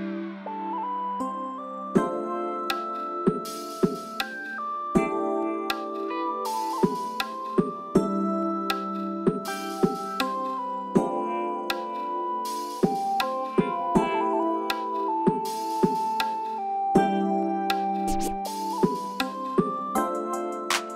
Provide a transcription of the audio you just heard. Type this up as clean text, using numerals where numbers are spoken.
(no speech)